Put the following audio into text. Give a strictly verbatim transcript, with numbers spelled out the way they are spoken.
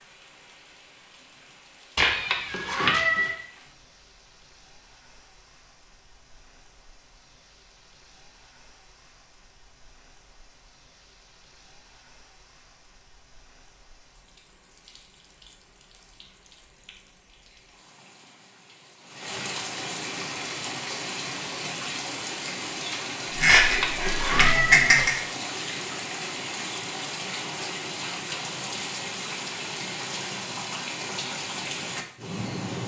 (no speech)